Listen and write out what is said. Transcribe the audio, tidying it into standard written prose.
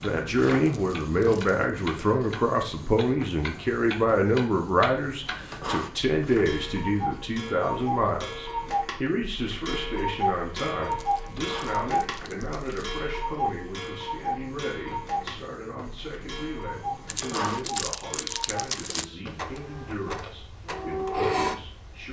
That journey where the mailbags were thrown across the ponies and carried by a number of riders took 10 days to do the 2,000 miles. He reached his first station on time, dismounted, and mounted a fresh pony which was standing ready, and started on the second relay in the middle of the hardest time that the Z can endure. In the